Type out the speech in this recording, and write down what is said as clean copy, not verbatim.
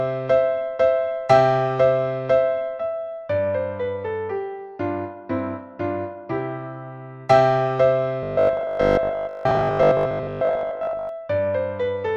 (no speech)